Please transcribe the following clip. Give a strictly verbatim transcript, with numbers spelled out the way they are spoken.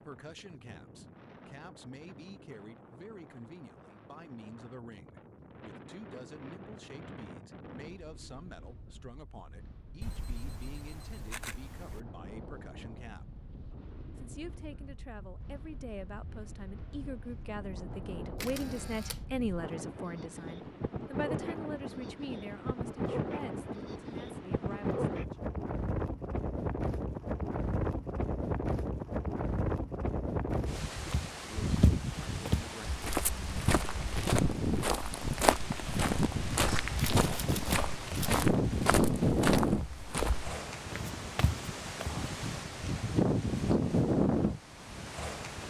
Percussion caps. Caps may be carried very conveniently by means of a ring, with two dozen nimble-shaped beads made of some metal strung upon it, each bead being intended to be covered by a percussion cap. Since you've taken to travel every day about post time, an eager group gathers at the gate, waiting to snatch any letters of foreign design. And by the time the letters reach me, they are almost in shreds through the tenacity of rival snatchers.